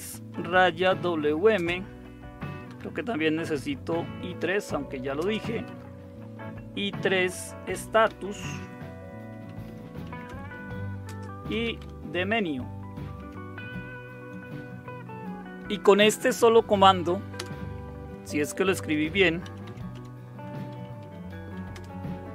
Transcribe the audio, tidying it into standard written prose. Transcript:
raya WM. Creo que también necesito i3, aunque ya lo dije. i3 status y de menú. Y con este solo comando, si es que lo escribí bien,